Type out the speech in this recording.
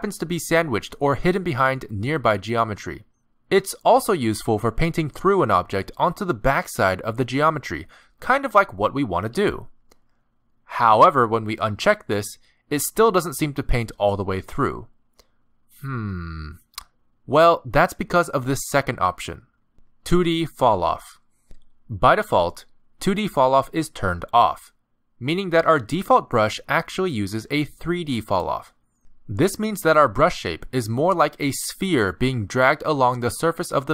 happens to be sandwiched or hidden behind nearby geometry. It's also useful for painting through an object onto the backside of the geometry, kind of like what we want to do. However, when we uncheck this, it still doesn't seem to paint all the way through. Well, that's because of this second option, 2D falloff. By default, 2D falloff is turned off, meaning that our default brush actually uses a 3D falloff. This means that our brush shape is more like a sphere being dragged along the surface of the